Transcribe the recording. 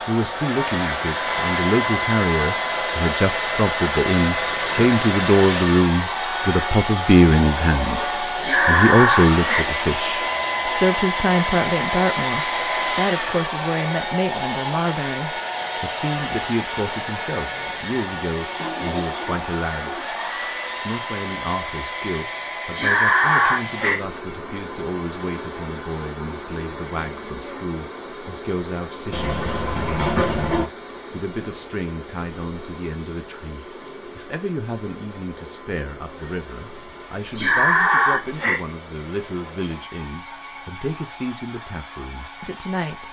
We were still looking at it, and the local carrier, who had just stopped at the inn, came to the door of the room with a pot of beer in his hand, and he also looked at the fish. Served his time partly at Dartmoor. That, of course, is where he met Maitland or Marbury. It seemed that he had caught it himself, years ago, when he was quite a lad. Not by any art or skill, but by that unaccountable luck that appears to always wait upon a boy when he plays the wag from school, and goes out fishing at the sea end of the meadow, with a bit of string tied on to the end of a tree. If ever you have an evening to spare up the river, I should advise you to drop into one of the little village inns and take a seat in the tap room. Tonight.